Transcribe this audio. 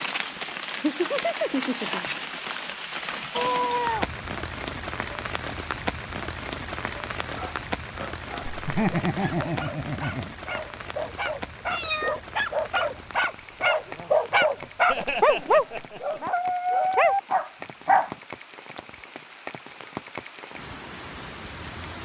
(no speech)